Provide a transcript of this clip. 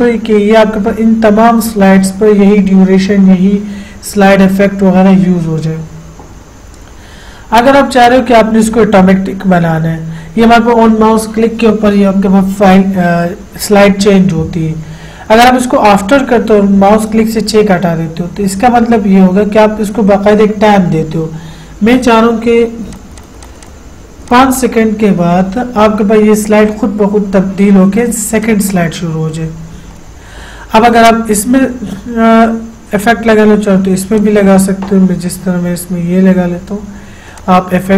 कि ये आपके पास इन तमाम स्लाइड्स पर यही ड्यूरेशन, यही स्लाइड इफेक्ट वगैरह यूज हो जाए। अगर आप चाह रहे हो कि आपने इसको ऑटोमेटिक बनाना है, ये हमारे पास ऑन माउस क्लिक के ऊपर ये आपके पास फाइल स्लाइड चेंज होती है। अगर आप इसको आफ्टर करते हो, माउस क्लिक से चेक हटा देते हो, तो इसका मतलब ये होगा कि आप इसको बाकायदा एक टाइम देते हो। मैं चाह रहा हूँ कि 5 सेकंड के बाद आपके पास ये स्लाइड खुद ब खुद तब्दील होकर सेकंड स्लाइड शुरू हो जाए। अब अगर आप इसमें इफेक्ट लगाना चाहो तो इसमें भी लगा सकते हो। मैं जिस तरह मैं इसमें ये लगा लेता हूँ, आप इफेक्ट